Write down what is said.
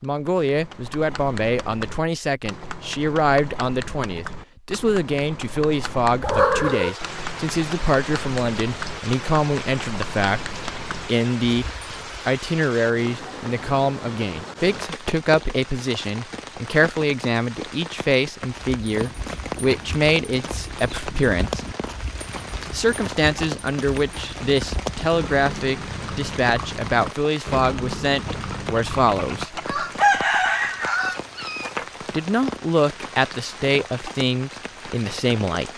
Mongolia was due at Bombay on the 22nd. She arrived on the 20th. This was a gain to Phileas Fogg of 2 days. Since his departure from London, and he calmly entered the fact in the itineraries in the column of gain. Fix took up a position and carefully examined each face and figure which made its appearance. The circumstances under which this telegraphic dispatch about Phileas Fogg was sent were as follows. Did not look at the state of things in the same light.